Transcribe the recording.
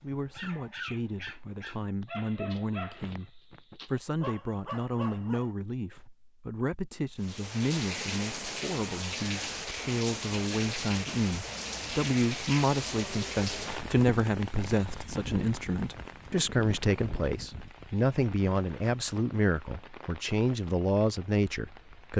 We were somewhat jaded by the time Monday morning came, for Sunday brought not only no relief, but repetitions of many of the most horrible of these tales of a wayside inn. W modestly confessed to never having possessed such an instrument. After skirmish taken place, nothing beyond an absolute miracle or change of the laws of nature